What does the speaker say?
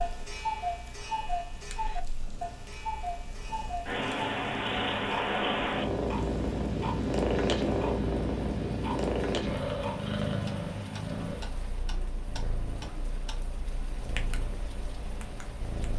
(no speech)